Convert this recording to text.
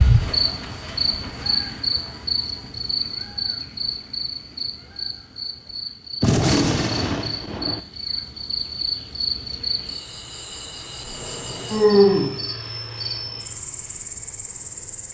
(no speech)